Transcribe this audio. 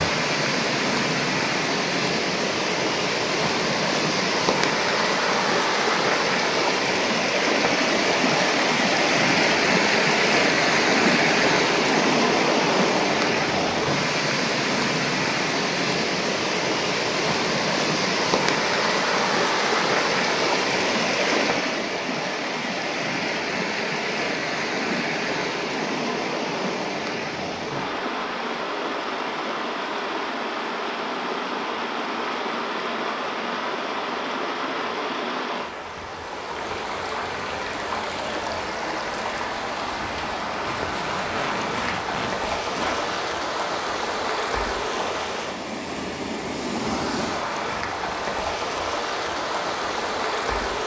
(no speech)